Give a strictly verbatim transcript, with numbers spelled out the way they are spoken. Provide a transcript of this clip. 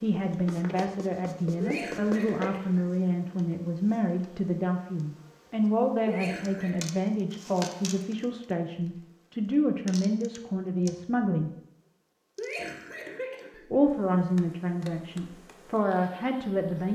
He had been ambassador at Vienna a little after Marie Antoinette was married to the Dauphin, and Waldeck had taken advantage of his official station to do a tremendous quantity of smuggling. Authorizing the transaction, Florac had to let the bank